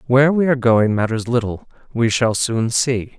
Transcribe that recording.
Where we are going matters little, we shall soon see.